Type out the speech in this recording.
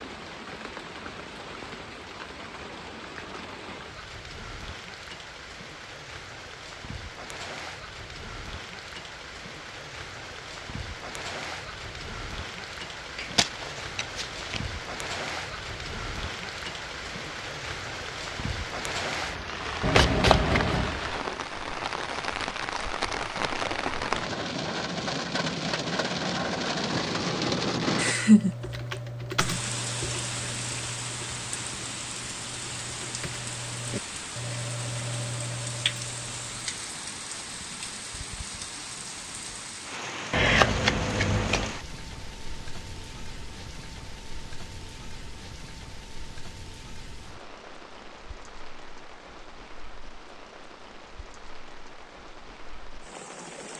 (no speech)